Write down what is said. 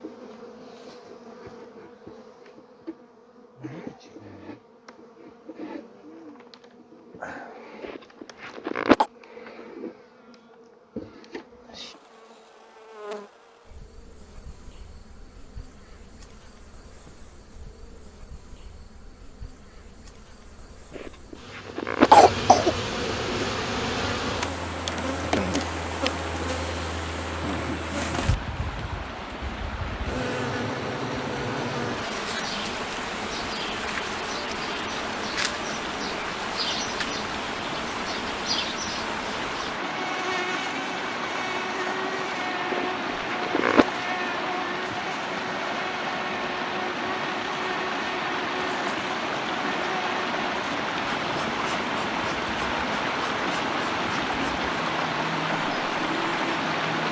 (no speech)